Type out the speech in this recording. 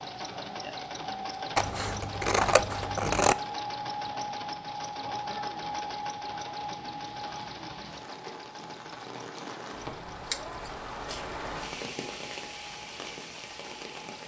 Yeah.